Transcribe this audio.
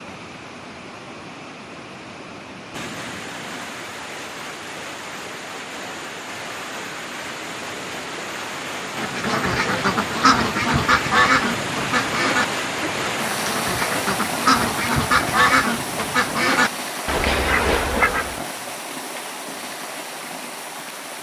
(no speech)